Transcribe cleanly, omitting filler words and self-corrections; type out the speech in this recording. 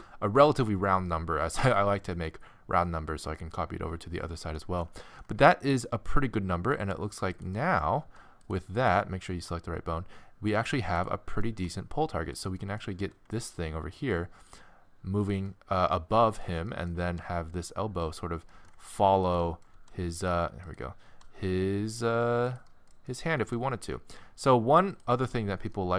a relatively round number, as I like to make round numbers so I can copy it over to the other side as well. But that is a pretty good number, and it looks like now with that, make sure you select the right bone, we actually have a pretty decent pull target. So we can actually get this thing over here moving above him, and then have this elbow sort of follow his there we go, his hand if we wanted to. So one other thing that people like